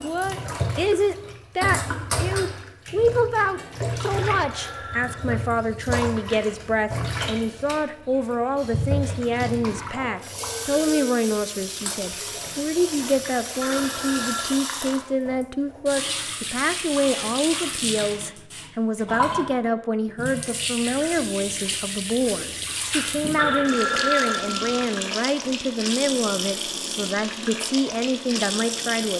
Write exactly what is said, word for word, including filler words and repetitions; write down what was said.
What is it that you weep about so much? Asked my father, trying to get his breath, and he thought over all the things he had in his pack. Tell me, Rhinoceros, he said, where did you get that flying tube of toothpaste and that toothbrush? He packed away all of the peels and was about to get up when he heard the familiar voices of the boars. He came out into a clearing and ran right into the middle of it so that he could see anything that might try to